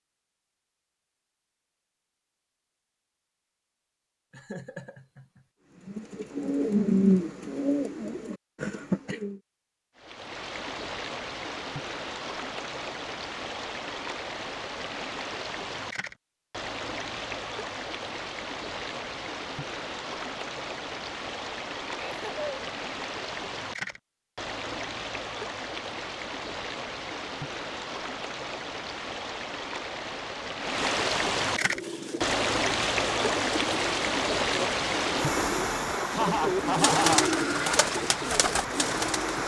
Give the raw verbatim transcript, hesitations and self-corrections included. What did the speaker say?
(no speech)